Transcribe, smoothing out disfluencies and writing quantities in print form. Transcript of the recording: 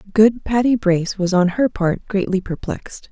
Good Patty Brace was on her part greatly perplexed.